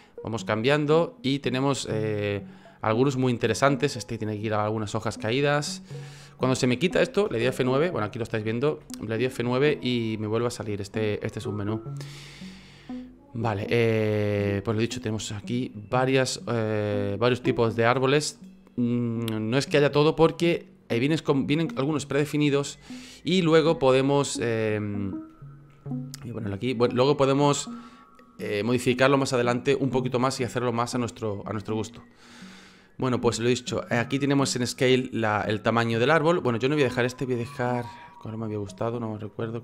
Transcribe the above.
Vamos cambiando y tenemos algunos muy interesantes. Este tiene que ir a algunas hojas caídas. Cuando se me quita esto, le doy F9. Bueno, aquí lo estáis viendo. Le doy F9 y me vuelve a salir este submenú. Vale, pues lo dicho, tenemos aquí varios tipos de árboles. No es que haya todo porque vienen algunos predefinidos y luego podemos luego podemos modificarlo más adelante un poquito más y hacerlo más a nuestro gusto. Bueno, pues lo he dicho, aquí tenemos en Scale el tamaño del árbol. Bueno, yo no voy a dejar voy a dejar... ¿Cuál me había gustado? No me recuerdo.